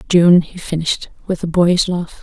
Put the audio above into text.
June, he finished with a boyish laugh.